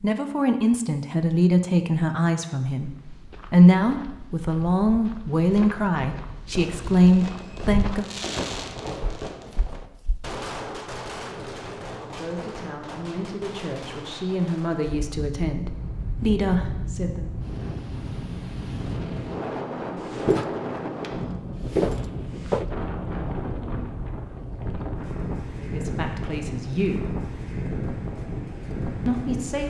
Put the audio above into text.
Never for an instant had Alida taken her eyes from him. And now, with a long, wailing cry, she exclaimed, "Thank God." Rode to town and went to the church which she and her mother used to attend. "Lida," said the as fat place as you. Not be safe